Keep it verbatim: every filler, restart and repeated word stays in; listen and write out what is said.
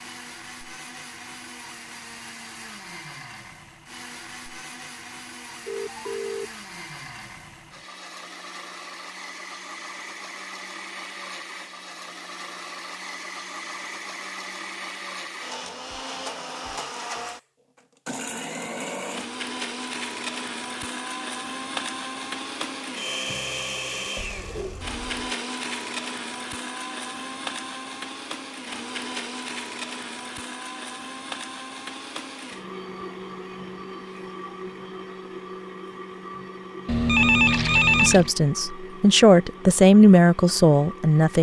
Substance. In short, the same numerical soul and nothing